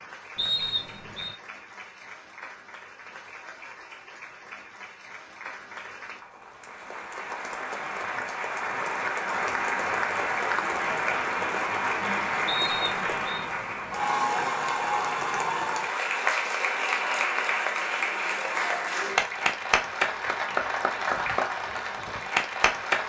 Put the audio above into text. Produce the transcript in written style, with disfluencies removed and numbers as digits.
(no speech)